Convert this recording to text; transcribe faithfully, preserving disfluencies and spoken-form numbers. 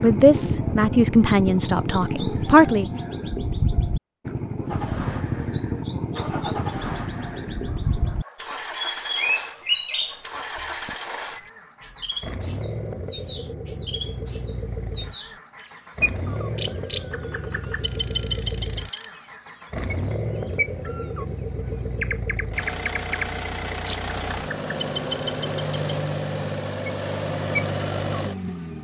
With this, Matthew's companion stopped talking. Partly,